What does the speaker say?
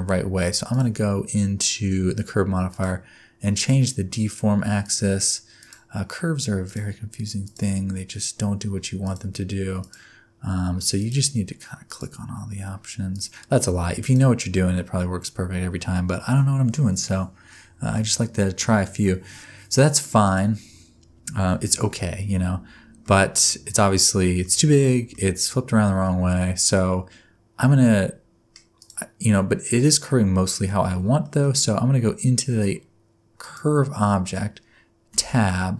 right way. So I'm going to go into the curve modifier and change the deform axis. Curves are a very confusing thing. They just don't do what you want them to do. So you just need to kind of click on all the options. That's a lie. If you know what you're doing, it probably works perfect every time, but I don't know what I'm doing, so I just like to try a few. So that's fine. It's okay, you know, but it's obviously, it's too big. It's flipped around the wrong way. So I'm going to, you know, but it is curving mostly how I want though. So I'm going to go into the curve object, tab,